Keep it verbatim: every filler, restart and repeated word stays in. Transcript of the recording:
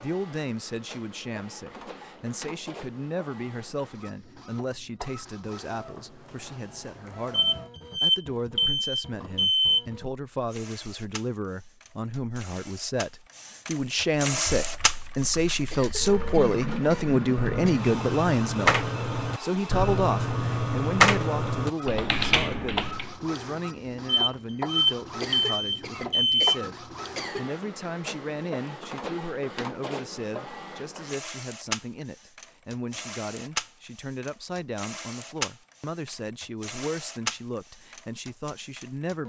The old dame said she would sham sick, and say she could never be herself again unless she tasted those apples, for she had set her heart on them. At the door the Princess met him, and told her father this was her deliverer, on whom her heart was set. He would sham sick, and say she felt so poorly nothing would do her any good but lion's milk. So he toddled off, and when he had walked a little way he saw a goody, who was running in and out of a newly built wooden cottage with an empty sieve, and every time she ran in she threw her apron over the sieve just as if she had something in it, and when she got in she turned it upside down on the floor. Mother said she was worse than she looked, and she thought she should never